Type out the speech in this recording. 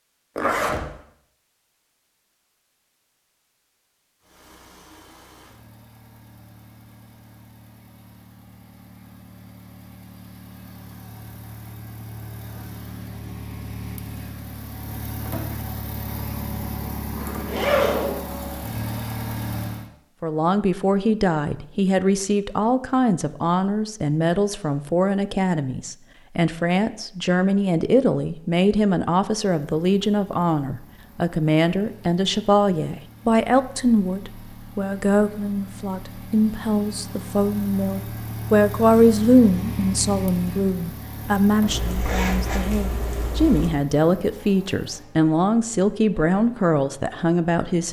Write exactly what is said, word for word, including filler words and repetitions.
For long before he died, he had received all kinds of honors and medals from foreign academies, and France, Germany, and Italy made him an officer of the Legion of Honor, a commander, and a chevalier. By Elkton Wood, where gurgling flood impels the foam mill, where quarries loom in solemn gloom, a mansion crowns the hill. Jimmy had delicate features and long silky brown curls that hung about his